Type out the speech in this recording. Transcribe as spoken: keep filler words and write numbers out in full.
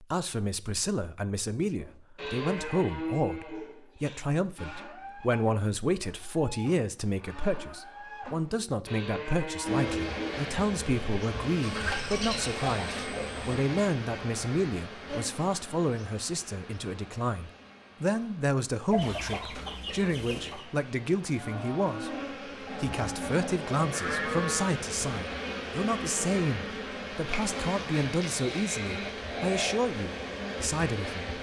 As for Miss Priscilla and Miss Amelia, they went home awed, yet triumphant. When one has waited forty years to make a purchase, one does not make that purchase lightly. The townspeople were grieved, but not surprised, when they learned that Miss Amelia was fast following her sister into a decline. Then there was the homeward trip, during which, like the guilty thing he was, he cast furtive glances from side to side. You're not the same. The past can't be undone so easily, I assure you, sighed a little.